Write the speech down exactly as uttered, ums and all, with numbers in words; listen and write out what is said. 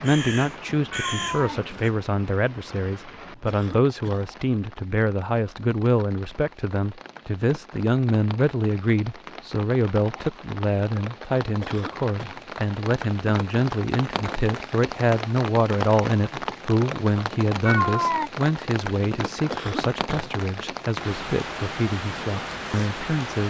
Men do not choose to confer such favors on their adversaries, but on those who are esteemed to bear the highest good will and respect to them. To this the young men readily agreed. So Reubel took the lad, and tied him to a cord, and let him down gently into the pit, for it had no water at all in it; who, when he had done this, went his way to seek for such pasturage as was fit for feeding his flocks. Their appearances